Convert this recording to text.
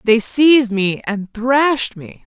They seized me and thrashed me.